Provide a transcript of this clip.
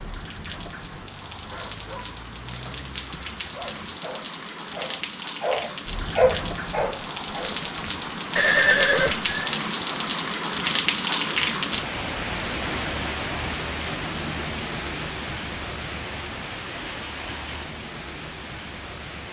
(no speech)